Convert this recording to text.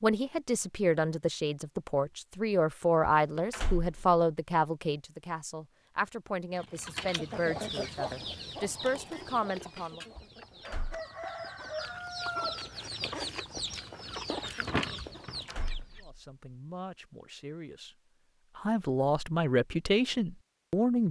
When he had disappeared under the shades of the porch, 3 or 4 idlers, who had followed the cavalcade to the castle, after pointing out the suspended birds to each other, dispersed with comments upon what... Something much more serious. I've lost my reputation. Warning